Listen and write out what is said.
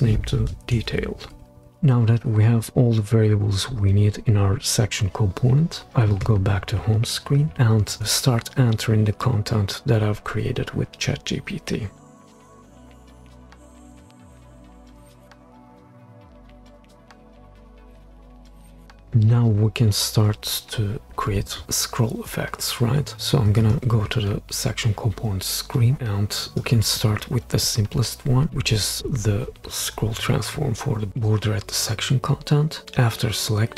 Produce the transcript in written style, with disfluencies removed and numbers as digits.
name to detail. Now that we have all the variables we need in our section component, I will go back to home screen and start entering the content that I've created with ChatGPT. Now we can start to create scroll effects, right? So I'm gonna go to the section component screen and we can start with the simplest one, which is the scroll transform for the border at the section content. After selecting